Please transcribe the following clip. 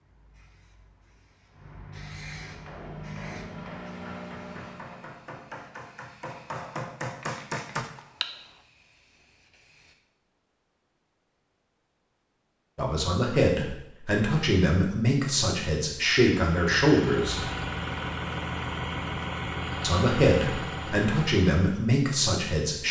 On the head, and touching them make such heads shake on their shoulders. On the head, and touching them make such heads